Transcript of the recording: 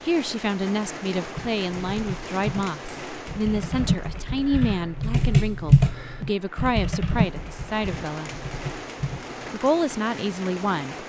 Here she found a nest made of clay and lined with dried moss, and in the center a tiny man, black and wrinkled, who gave a cry of surprise at the sight of Bella. The goal is not easily won,